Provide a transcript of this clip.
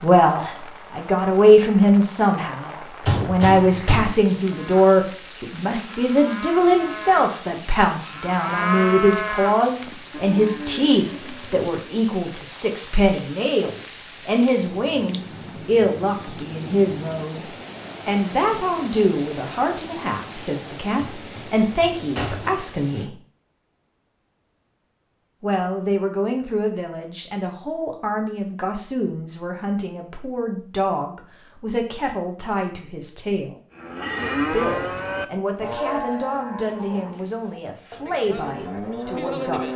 Well, I got away from him somehow. When I was passing through the door, it must be the devil himself that pounced down on me with his claws, and his teeth that were equal to 6-penny nails, and his wings, ill luck being his mode." "And that I'll do with a heart and a half," says the cat, "and thank ye for asking me." Well, they were going through a village, and a whole army of gossoons were hunting a poor dog with a kettle tied to his tail. Bill, and what the cat and dog done to him was only a flay bite to what he got